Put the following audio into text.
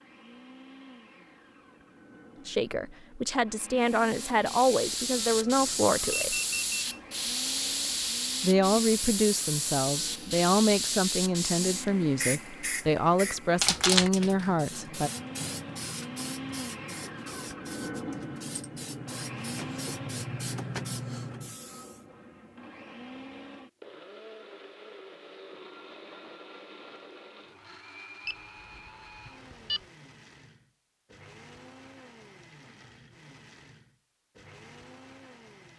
shaker, which had to stand on its head always because there was no floor to it. They all reproduce themselves, they all make something intended for music, they all express a feeling in their hearts, but